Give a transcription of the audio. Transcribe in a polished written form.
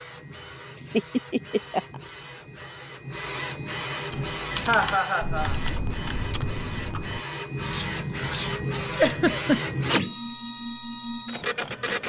Ha ha ha ha.